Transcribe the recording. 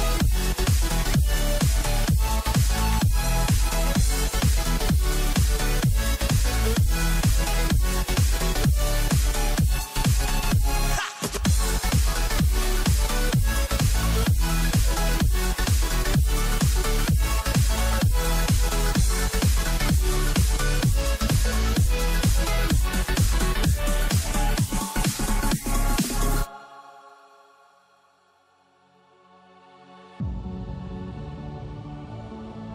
(no speech)